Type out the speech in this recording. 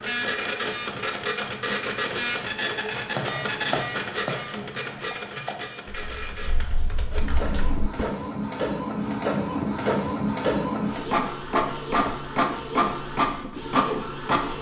(no speech)